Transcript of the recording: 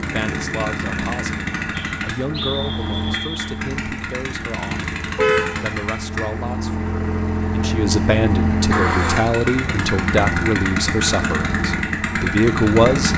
Fantasy logs are positive. A young girl belongs first to him who carries her off, then the rest draw lots for her, and she is abandoned to their brutality until death relieves her sufferings. The vehicle was,